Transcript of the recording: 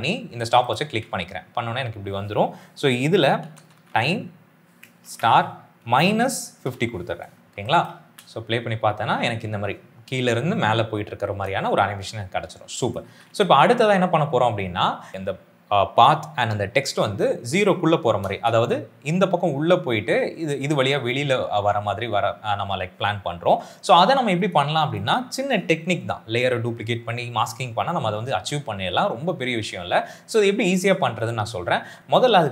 இந்த ஸ்டாப் வாட்சை கிளிக் பண்ணிக்கிறேன். பண்ணோன்னா எனக்கு இப்படி வந்துடும். ஸோ இதில் டைம் ஸ்டார் -50 கொடுத்துட்றேன். ஓகேங்களா? ஸோ ப்ளே பண்ணி பார்த்தேன்னா எனக்கு இந்த மாதிரி கீழேருந்து மேலே போயிட்டு இருக்கிற மாதிரியான ஒரு அனிமேஷன் எனக்கு கிடச்சிரும். சூப்பர். ஸோ இப்போ அடுத்ததாக என்ன பண்ண போகிறோம் அப்படின்னா இந்த பாத் அண்ட் அந்த டெக்ஸ்ட் வந்து 0க்குள்ளே போகிற மாதிரி, அதாவது இந்த பக்கம் உள்ளே போயிட்டு இது வழியாக வெளியில் வர மாதிரி நம்ம பிளான் பண்ணுறோம். ஸோ அதை நம்ம எப்படி பண்ணலாம் அப்படின்னா சின்ன டெக்னிக் தான். லேயரை டூப்ளிகேட் பண்ணி மாஸ்கிங் பண்ணால் நம்ம அதை வந்து அச்சீவ் பண்ணிடலாம். ரொம்ப பெரிய விஷயம் இல்லை. ஸோ இது எப்படி ஈஸியாக பண்ணுறதுன்னு நான் சொல்கிறேன். முதல்ல